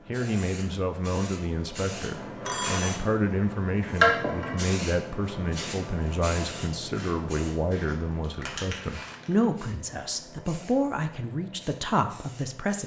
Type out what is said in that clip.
Here he made himself known to the inspector and imparted information which made that personage open his eyes considerably wider than was his custom. No, Princess, that before I can reach the top of this precipice,